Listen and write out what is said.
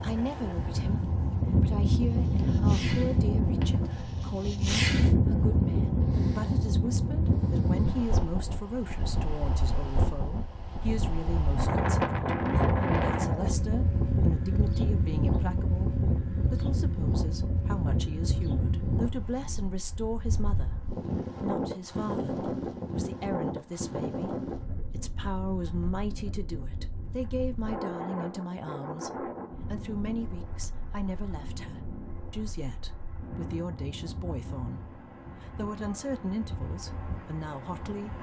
I never look at him, but I hear our poor dear Richard calling him a good man. But it is whispered that when he is most ferocious towards his old foe, he is really most considerate, and that Sir Leicester, in the dignity of being implacable, little supposes how much he is humoured. Though to bless and restore his mother, not his father, was the errand of this baby, its power was mighty to do it. They gave my darling into my arms, and through many weeks I never left her. Jews yet, with the audacious Boythorn, though at uncertain intervals, and now hotly